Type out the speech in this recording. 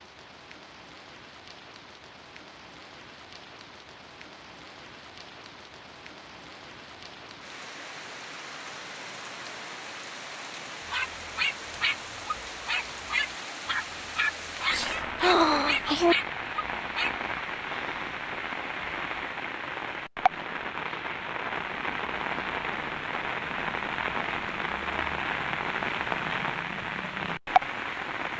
(no speech)